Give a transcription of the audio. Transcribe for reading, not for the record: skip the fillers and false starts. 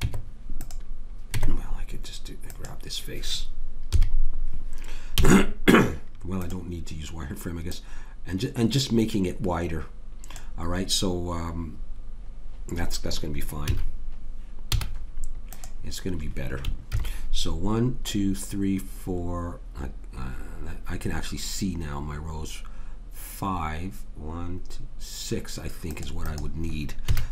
Well, I could just grab this face. Well, I don't need to use wireframe, I guess, and just making it wider. All right, so that's going to be fine. It's going to be better. So 1, 2, 3, 4. I can actually see now my rows. 5, 1, 2, 6, I think is what I would need.